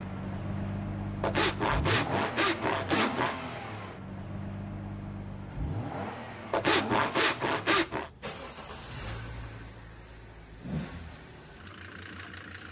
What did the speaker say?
(no speech)